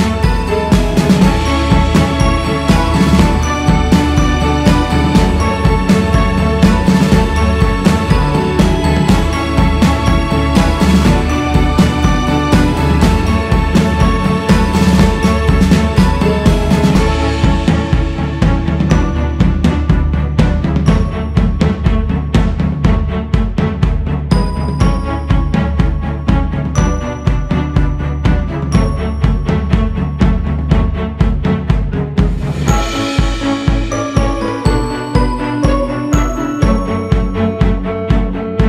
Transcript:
(no speech)